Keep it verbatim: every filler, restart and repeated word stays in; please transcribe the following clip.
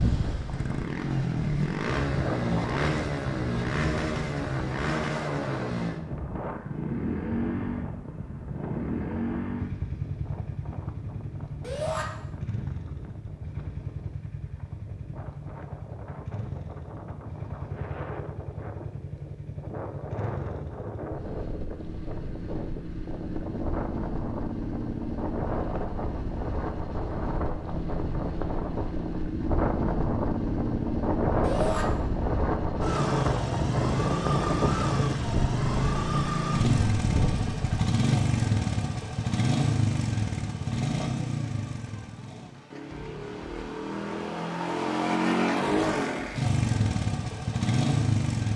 (no speech)